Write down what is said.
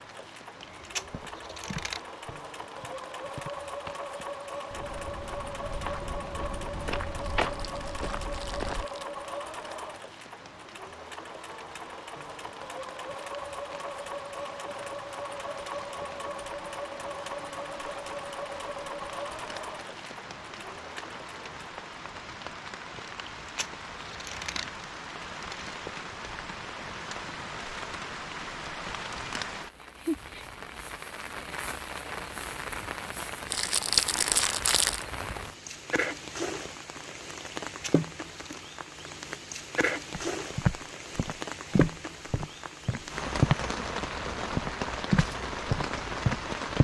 (no speech)